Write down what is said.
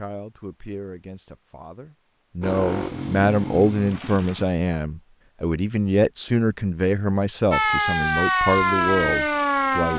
child to appear against a father? No, madam, old and infirm as I am, I would even yet sooner convey her myself to some remote part of the world, though I